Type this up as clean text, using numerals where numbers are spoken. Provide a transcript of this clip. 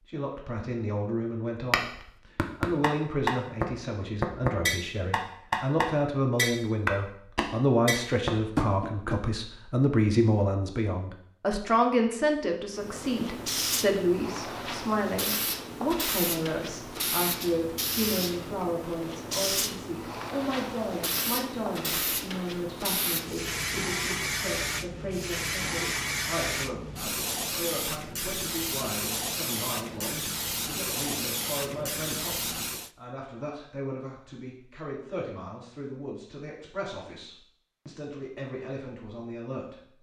She locked Pratt in the old room and went on, and the willing prisoner ate his sandwiches and drank his sherry, and looked out of a mullioned window on the wide stretches of park and coppice and the breezy moorlands beyond. A strong incentive to succeed, said Louise, smiling. What colors? Asked Will, feeling the flower points all easy. Oh, my darling, she murmured passionately, with his lips pressed, the fragrant petals. Hi, Philip. What should be wine? 7 miles long. Just leaving as far as my friend Hopkins. And after that, they would have had to be carried 30 miles through the woods to the express office. Instantly, every elephant was on the alert.